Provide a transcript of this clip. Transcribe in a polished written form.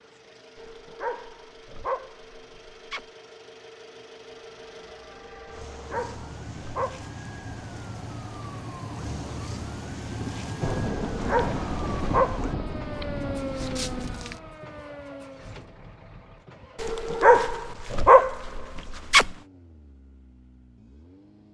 (no speech)